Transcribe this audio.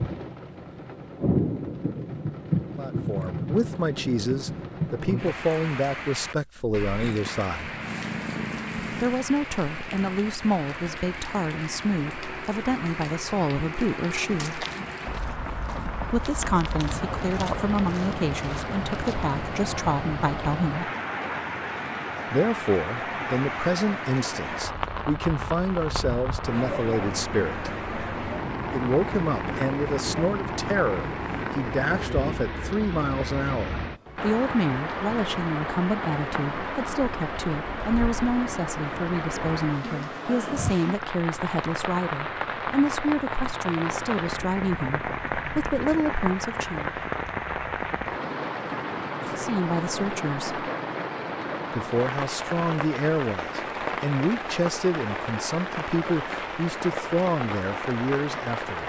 Platform with my cheeses, the people falling back respectfully on either side. There was no turf, and the loose mold was baked hard and smooth, evidently by the sole of a boot or shoe. With this confidence he cleared out from among the acacias, and took the path just trodden by Calhoun. Therefore, in the present instance, we confined ourselves to methylated spirit. It woke him up, and with a snort of terror, he dashed off at 3 miles an hour. The old mare, relishing the recumbent attitude, had still kept to it, and there was no necessity for redisposing of him. He is the same that carries the headless rider, and this weird equestrian is still bestriding him, with but little appearance of change seen by the searchers. Before, how strong the air was, and weak-chested and consumptive people used to throng there for years afterward.